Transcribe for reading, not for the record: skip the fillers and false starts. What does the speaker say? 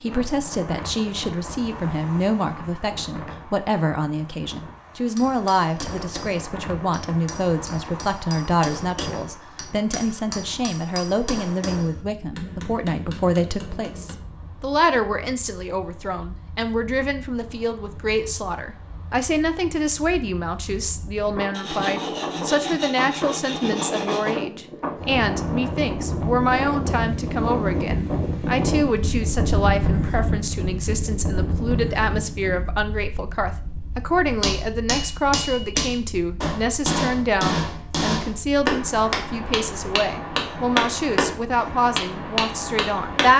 He protested that she should receive from him no mark of affection whatever on the occasion. She was more alive to the disgrace which her want of new clothes must reflect on her daughter's nuptials, than to any sense of shame at her eloping and living with Wickham the fortnight before they took place. The latter were instantly overthrown, and were driven from the field with great slaughter. "I say nothing to dissuade you, Malchus," the old man replied, "such are the natural sentiments of your age, and, methinks, were my own time to come over again, I too would choose such a life in preference to an existence in the polluted atmosphere of ungrateful Carthage." Accordingly, at the next crossroad they came to, Nessus turned down and concealed himself a few paces away, while Malchus, without pausing, walked straight on.